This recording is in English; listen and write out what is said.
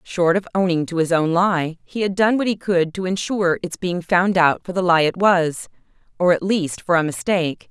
Short of owning to his own lie, he had done what he could to ensure its being found out for the lie it was, or at least for a mistake.